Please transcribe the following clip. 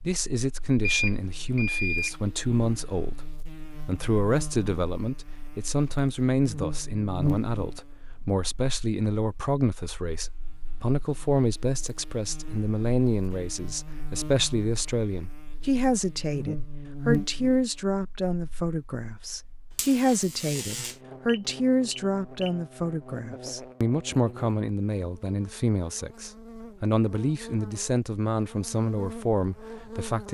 This is its condition in the human fetus when 2 months old, and through arrested development, it sometimes remains thus in man when adult, more especially in the lower Prognathes race. Ponical form is best expressed in the Melanian races, especially the Australian. She hesitated. Her tears dropped on the photographs. She hesitated. Her tears dropped on the photographs. Much more common in the male than in the female sex. And on the belief in the descent of man from some lower form, the fact